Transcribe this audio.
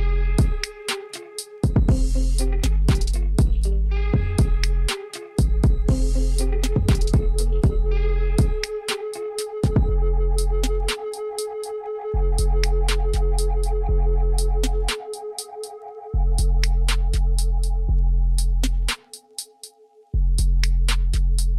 (no speech)